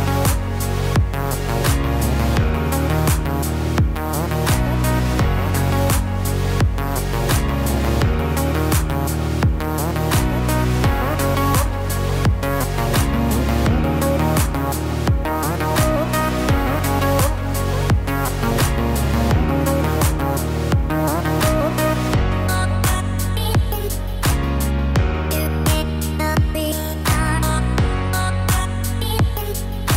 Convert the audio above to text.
(no speech)